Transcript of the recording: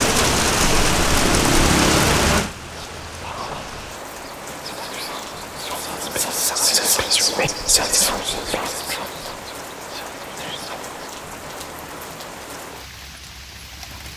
(no speech)